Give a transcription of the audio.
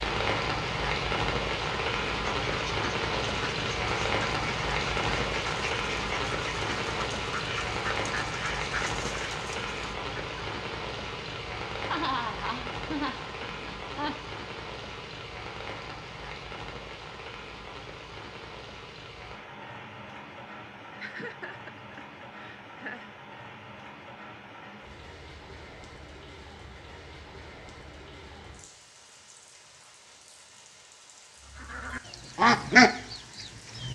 (no speech)